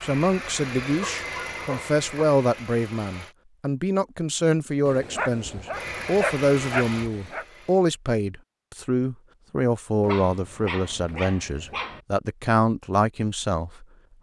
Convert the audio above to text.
"Sir Monk," said De Guiche, "confess well that brave man, and be not concerned for your expenses, or for those of your mule. All is paid." Through 3 or 4 rather frivolous adventures, that the Count, like himself,